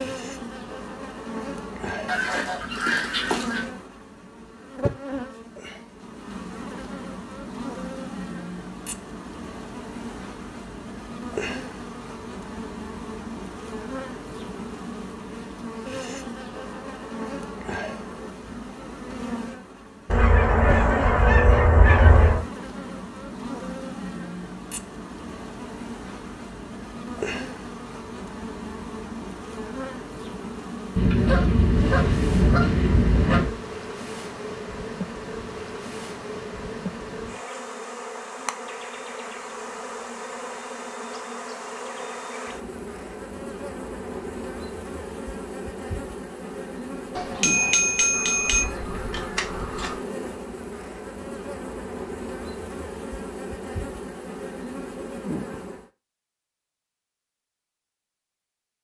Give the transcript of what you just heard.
(no speech)